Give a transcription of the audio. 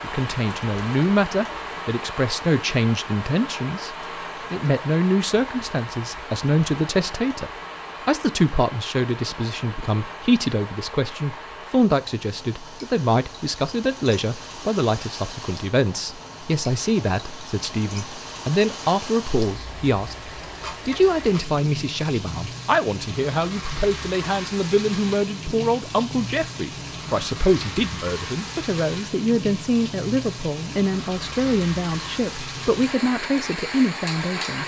It contained no new matter, it expressed no changed intentions, it met no new circumstances as known to the testator. As the two partners showed a disposition to become heated over this question, Thorndyke suggested that they might discuss it at leisure by the light of subsequent events. "Yes, I see that," said Stephen, and then, after a pause, he asked, "Did you identify Mrs. Schallibaum?" "I want to hear how you propose to lay hands on the villain who murdered poor old Uncle Geoffrey, for I suppose he did murder him." "It arose that you had been seen at Liverpool in an Australian-bound ship, but we could not trace it to any foundation.